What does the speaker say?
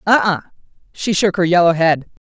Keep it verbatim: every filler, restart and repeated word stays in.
Uh-uh. She shook her yellow head.